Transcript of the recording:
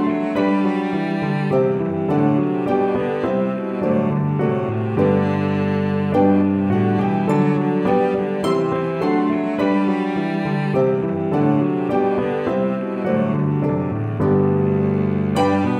(no speech)